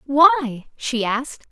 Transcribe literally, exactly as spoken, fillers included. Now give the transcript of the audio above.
Why? She asked.